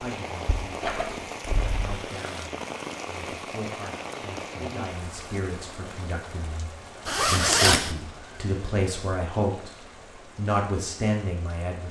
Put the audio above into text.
Spirits for conducting me in safety to the place where I hoped, notwithstanding my adversary.